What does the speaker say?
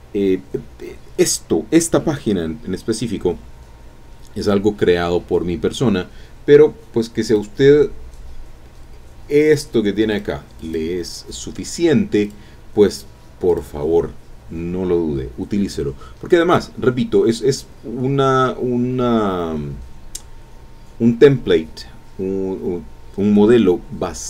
esta página en específico es algo creado por mi persona, pero pues que si a usted esto que tiene acá le es suficiente, pues por favor no lo dude, utilícelo, porque además, repito, es un template, un modelo bastante